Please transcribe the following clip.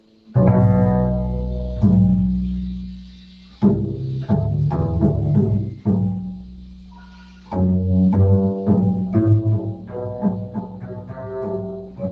(no speech)